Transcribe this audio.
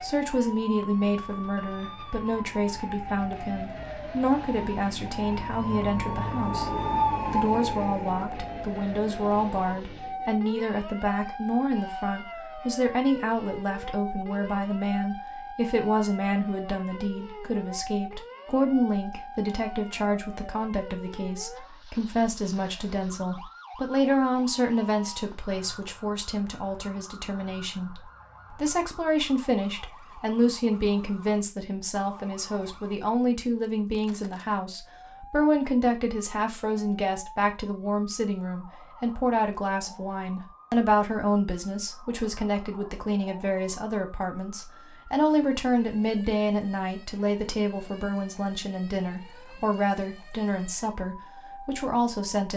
Search was immediately made for the murderer, but no trace could be found of him, nor could it be ascertained how he had entered the house. The doors were all locked, the windows were all barred, and neither at the back nor in the front was there any outlet left open whereby the man, if it was a man who had done the deed, could have escaped. Gordon Link, the detective charged with the conduct of the case, confessed as much to Denzil, but later on certain events took place which forced him to alter his determination. This exploration finished, and Lucian being convinced that himself and his host were the only two living beings in the house, Berwin conducted his half-frozen guest back to the warm sitting-room and poured out a glass of wine. And about her own business, which was connected with the cleaning of various other apartments, and only returned at midday and at night to lay the table for Berwin's luncheon and dinner, or rather dinner and supper, which were also sent